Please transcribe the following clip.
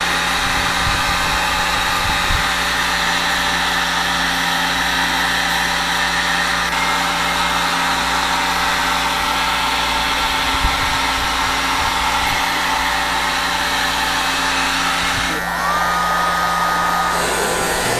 (no speech)